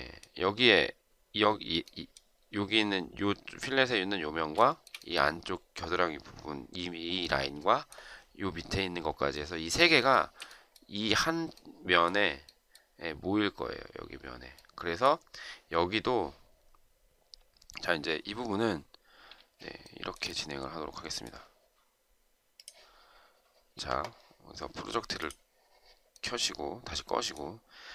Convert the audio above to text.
여기에 여기 있는 요 필렛에 있는 요면과 이 안쪽 겨드랑이 부분 이 라인과 요 밑에 있는 것까지 해서 이 세 개가 이 한 면에 모일 거예요. 여기 면에. 그래서 여기도 자 이제 이 부분은 이렇게 진행을 하도록 하겠습니다. 자, 그래서 프로젝트를 켜시고 다시 꺼시고